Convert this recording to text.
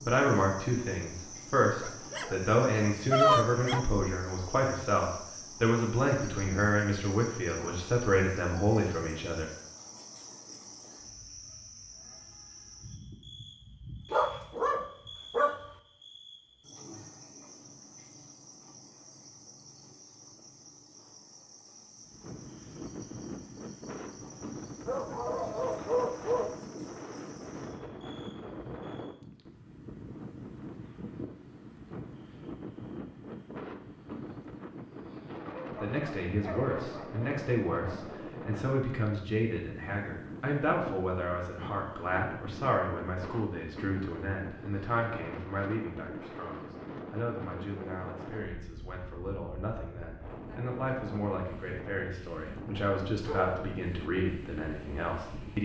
But I remarked two things. First, that though Annie soon recovered her composure and was quite herself, there was a blank between her and Mr. Wickfield which separated them wholly from each other. The next day he is worse, and next day worse, and so he becomes jaded and haggard. I am doubtful whether I was at heart glad or sorry when my school days drew to an end, and the time came for my leaving Dr. Strong's. I know that my juvenile experiences went for little or nothing then, and that life was more like a great fairy story, which I was just about to begin to read than anything else.